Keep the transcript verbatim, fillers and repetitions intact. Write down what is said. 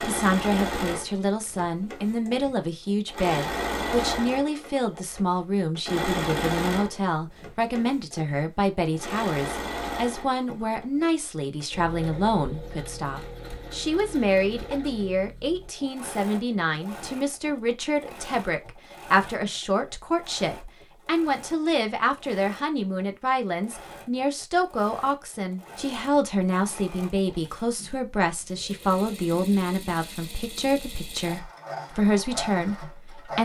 Cassandra had placed her little son in the middle of a huge bed, which nearly filled the small room she had been given in a hotel recommended to her by Betty Towers as one where nice ladies traveling alone could stop. She was married in the year eighteen seventy-nine to Mister Richard Tebrick after a short courtship, and went to live after their honeymoon at Rylands near Stokoe-Oxon. She held her now sleeping baby close to her breast as she followed the old man about from picture to picture for his return,